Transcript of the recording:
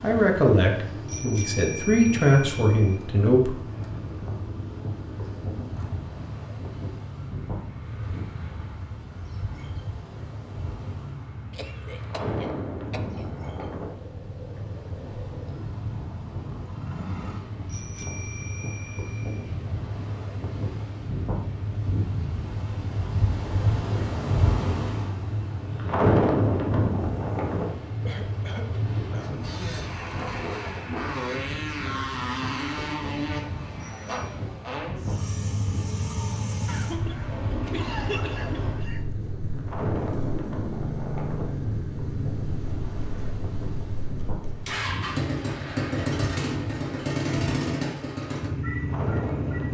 I recollect that we set 3 traps for him to no...